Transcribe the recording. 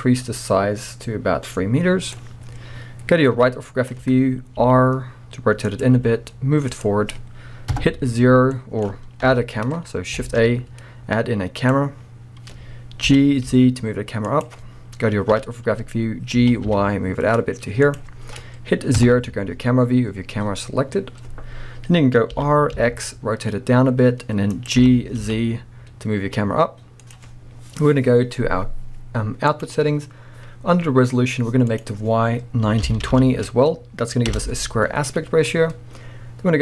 increase the size to about 3 meters. Go to your right orthographic view, R to rotate it in a bit, move it forward, hit 0 or add a camera, so Shift A, add in a camera, G, Z to move the camera up, go to your right orthographic view, G, Y, move it out a bit to here, hit 0 to go into camera view if your camera is selected, then you can go R, X, rotate it down a bit, and then G, Z to move your camera up. We're going to go to our output settings. Under the resolution, we're going to make the Y 1920 as well. That's going to give us a square aspect ratio.